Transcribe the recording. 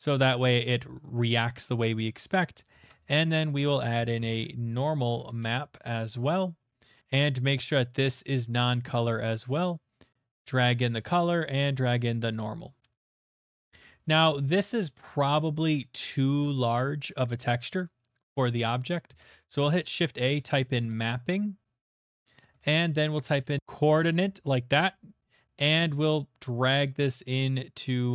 So that way it reacts the way we expect. And then we will add in a normal map as well. And make sure that this is non-color as well. Drag in the color and drag in the normal. Now, this is probably too large of a texture for the object. So we'll hit Shift A, type in mapping, and then we'll type in coordinate like that. And we'll drag this into